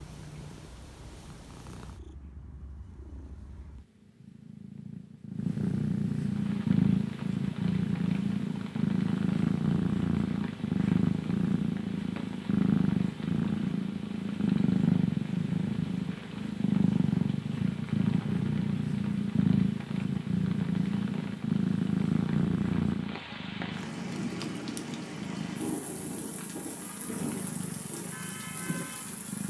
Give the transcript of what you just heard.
(no speech)